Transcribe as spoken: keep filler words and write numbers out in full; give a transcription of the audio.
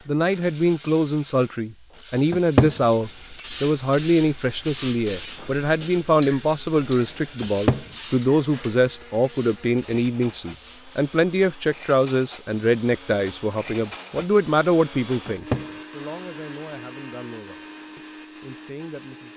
The night had been close and sultry, and even at this hour there was hardly any freshness in the air. But it had been found impossible to restrict the ball to those who possessed or could obtain an evening suit, and plenty of check trousers and red neckties were hopping up. What do it matter what people think? So long as I know I haven't done no wrong in saying that Missus